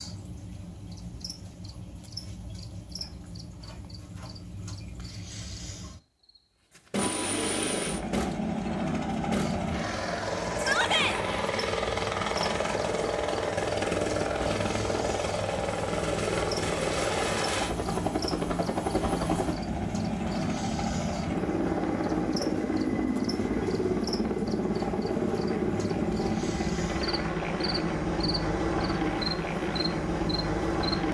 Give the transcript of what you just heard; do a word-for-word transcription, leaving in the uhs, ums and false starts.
(no speech)